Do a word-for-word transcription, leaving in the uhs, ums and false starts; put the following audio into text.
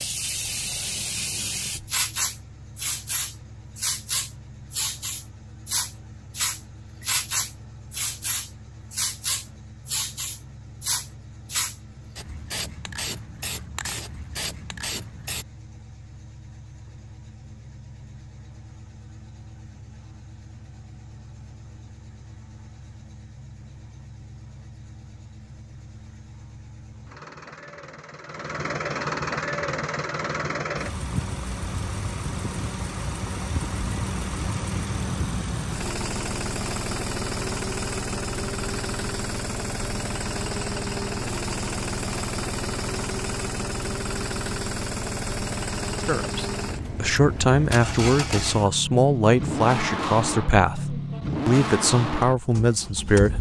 A short time afterward, they saw a small light flash across their path. They believed that some powerful medicine spirit